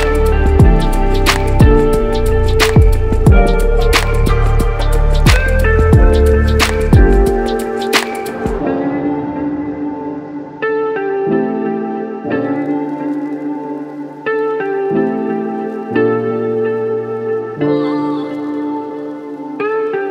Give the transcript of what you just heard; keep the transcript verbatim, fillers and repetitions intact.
(no speech)